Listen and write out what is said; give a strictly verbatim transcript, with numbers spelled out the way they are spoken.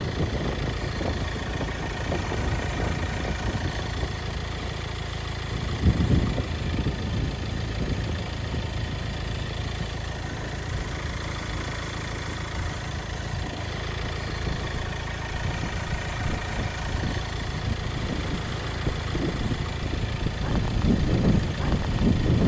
(no speech)